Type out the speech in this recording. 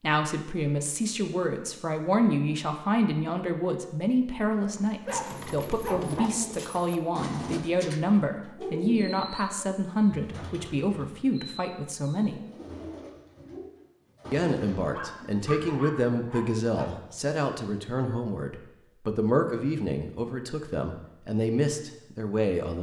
Now, said Priamus, cease your words, for I warn you, ye shall find in yonder woods many perilous knights. They'll put forth beasts to call you on, they be out of number, and ye are not past 700, which be over few to fight with so many. Again embarked, and taking with them the gazelle, set out to return homeward. But the murk of evening overtook them, and they missed their way on the